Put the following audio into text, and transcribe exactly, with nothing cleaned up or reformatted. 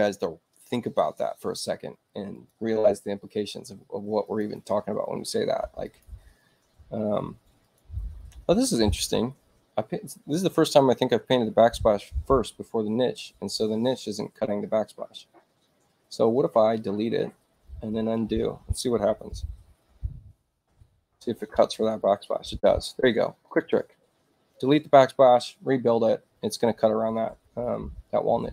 guys to think about that for a second and realize the implications of, of what we're even talking about when we say that. Like, um, oh, this is interesting. I this is the first time I think I've painted the backsplash first before the niche, and so the niche isn't cutting the backsplash. So what if I delete it and then undo? Let's see what happens. See if it cuts for that backsplash. It does. There you go. Quick trick. Delete the backsplash, rebuild it. It's going to cut around that um, that wall niche.